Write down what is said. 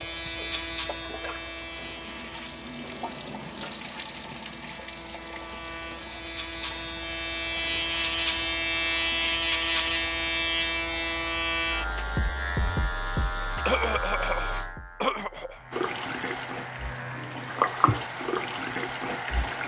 (no speech)